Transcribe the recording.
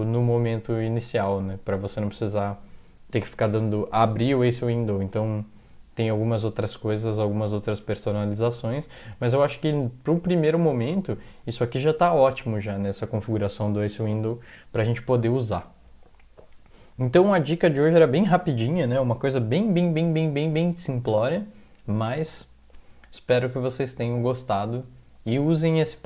no momento inicial, né? Para você não precisar ter que ficar abrir o Ace Window. Então tem algumas outras coisas, algumas outras personalizações, mas eu acho que para o primeiro momento isso aqui já está ótimo já nessa configuração do Ace Window para a gente poder usar. Então a dica de hoje era bem rapidinha, né? Uma coisa bem simplória, mas espero que vocês tenham gostado e usem esse